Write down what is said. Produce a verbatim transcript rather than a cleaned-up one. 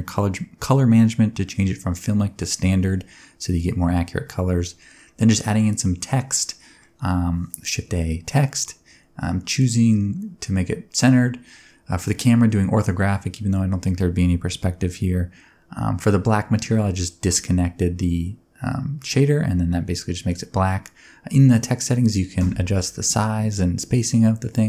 color, color management to change it from filmic to standard so that you get more accurate colors. Then just adding in some text, um, Shift A text, um, choosing to make it centered. Uh, for the camera, doing orthographic, even though I don't think there'd be any perspective here. Um, for the black material, I just disconnected the um, shader, and then that basically just makes it black. In the text settings, you can adjust the size and spacing of the thing.